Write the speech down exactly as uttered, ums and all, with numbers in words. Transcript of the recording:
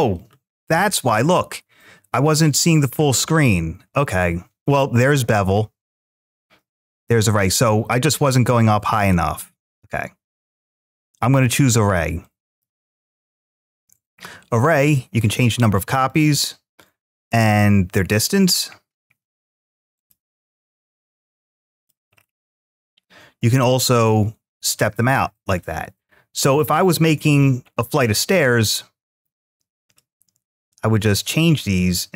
Oh, that's why. Look, I wasn't seeing the full screen. Okay. Well, there's bevel. There's array. So I just wasn't going up high enough. Okay. I'm going to choose array. Array, you can change the number of copies and their distance. You can also step them out like that. So if I was making a flight of stairs, I would just change these